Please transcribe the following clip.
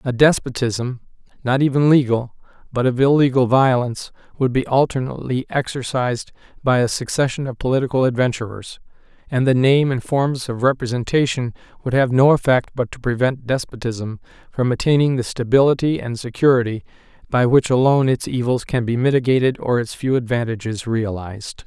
A despotism, not even legal, but of illegal violence, would be alternately exercised by a succession of political adventurers, and the name and forms of representation would have no effect but to prevent despotism from attaining the stability and security by which alone its evils can be mitigated or its few advantages realized.